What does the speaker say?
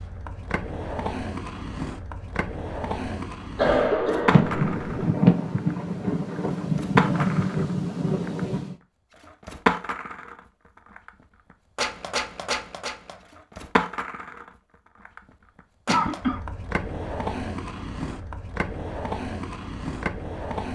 (no speech)